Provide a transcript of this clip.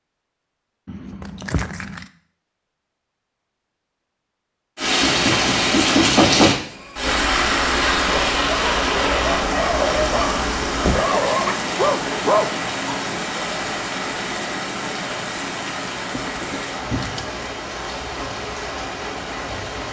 (no speech)